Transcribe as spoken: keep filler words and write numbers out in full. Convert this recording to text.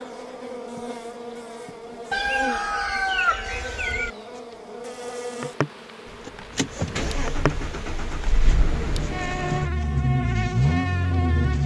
(no speech)